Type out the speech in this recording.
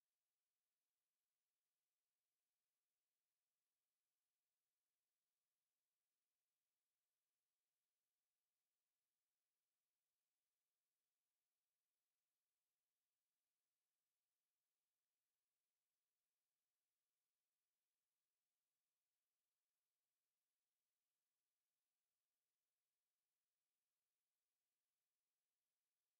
(no speech)